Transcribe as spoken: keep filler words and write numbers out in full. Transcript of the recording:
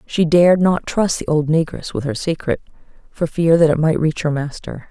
She dared not trust the old negress with her secret, for fear that it might reach her master.